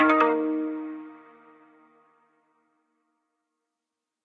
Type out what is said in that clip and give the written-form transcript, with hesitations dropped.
(no speech)